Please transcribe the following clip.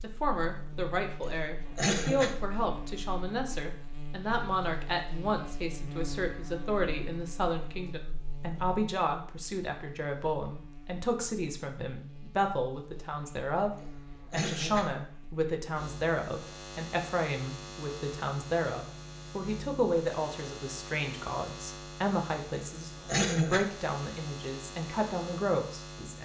The former, the rightful heir, appealed for help to Shalmaneser, and that monarch at once hastened to assert his authority in the southern kingdom. And Abijah pursued after Jeroboam, and took cities from him, Bethel with the towns thereof, and Jeshanah with the towns thereof, and Ephraim with the towns thereof. For he took away the altars of the strange gods, and the high places, and brake down the images, and cut down the groves,